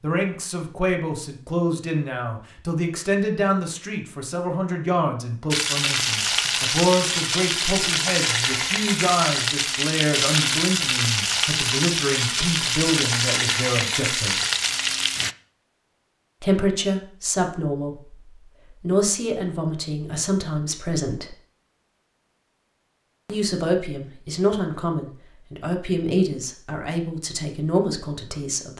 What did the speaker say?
The ranks of Quabos had closed in now, till they extended down the street for several hundred yards in close formation. A forest of great pulpy heads with huge eyes that glared unblinkingly at the glittering pink building that was their objective. Temperature subnormal. Nausea and vomiting are sometimes present. The use of opium is not uncommon, and opium eaters are able to take enormous quantities of the